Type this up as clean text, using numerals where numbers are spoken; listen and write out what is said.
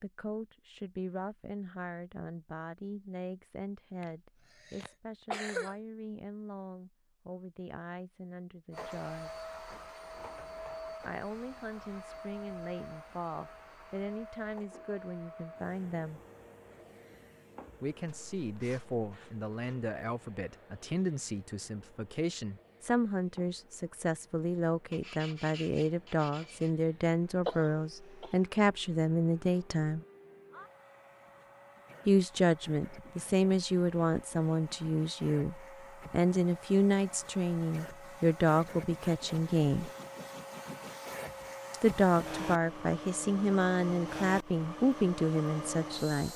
The coat should be rough and hard on body, legs, and head, especially wiry and long over the eyes and under the jaws. I only hunt in spring and late in fall, but any time is good when you can find them. We can see, therefore, in the Landa alphabet, a tendency to simplification. Some hunters successfully locate them by the aid of dogs in their dens or burrows and capture them in the daytime. Use judgment, the same as you would want someone to use you, and in a few nights' training, your dog will be catching game. The dog to bark by hissing him on and clapping, whooping to him and such like.